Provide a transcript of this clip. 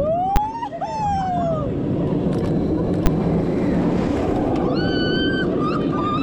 (no speech)